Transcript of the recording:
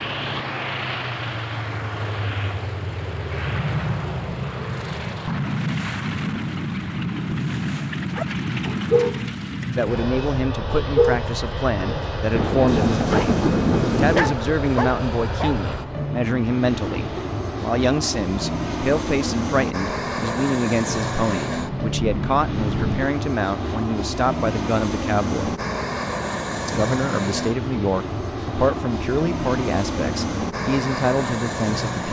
That would enable him to put in practice a plan that had formed in his brain. Tad was observing the mountain boy keenly, measuring him mentally, while young Sims, pale-faced and frightened, was leaning against his pony, which he had caught and was preparing to mount when he was stopped by the gun of the cowboy. As governor of the state of New York, apart from purely party aspects, he is entitled to the thanks of the people.